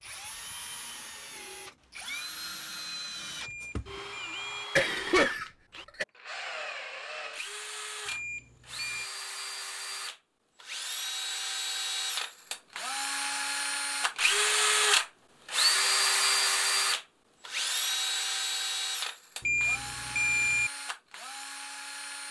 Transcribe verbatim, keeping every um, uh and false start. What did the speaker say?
(no speech)